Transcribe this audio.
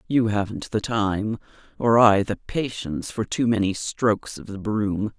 You haven't the time, or I the patience for too many strokes of the broom.